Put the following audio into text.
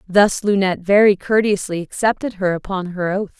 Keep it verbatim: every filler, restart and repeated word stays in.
Thus Lunete very courteously accepted her upon her oath.